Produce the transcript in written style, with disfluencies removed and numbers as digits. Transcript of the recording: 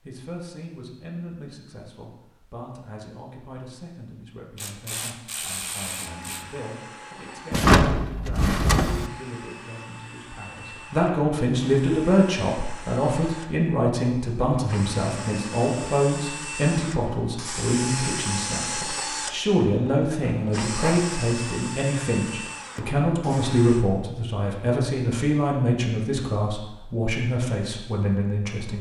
His first scene was eminently successful, but as it occupied a second of his representation and finally the bill, it escaped deliberate judgment of his powers. That goldfinch lived at the bird shop and offered, in writing, to barter himself against old clothes, empty bottles, or even kitchen snacks. Surely a low thing no depraved taste in any finch. I cannot honestly report that I have ever seen a feline matron of this class washing her face when in an interesting